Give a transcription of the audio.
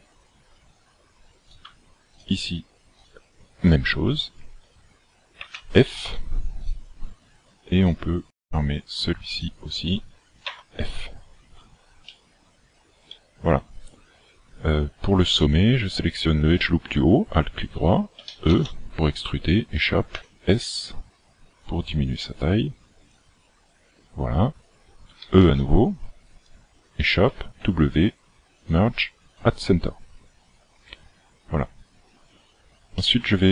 Ici, même chose. F. Et on peut fermer celui-ci aussi. F. Voilà. Pour le sommet, je sélectionne le edge loop du haut, Alt clic droit, E pour extruder, échappe, S pour diminuer sa taille. Voilà. E à nouveau, échappe, W, merge, at center. Voilà. Ensuite, je vais